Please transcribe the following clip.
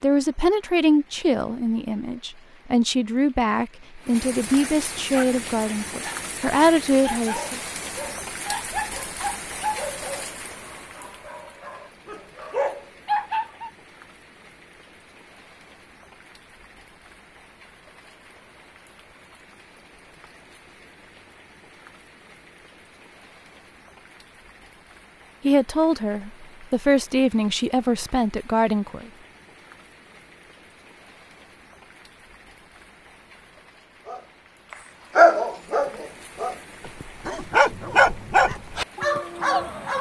There was a penetrating chill in the image, and she drew back into the deepest shade of gardenwood. Her attitude had He had told her the first evening she ever spent at Gardencourt.